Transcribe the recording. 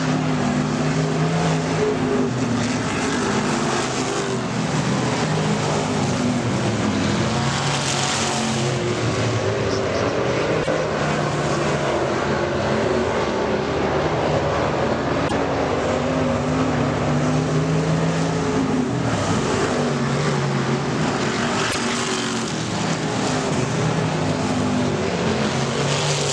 (no speech)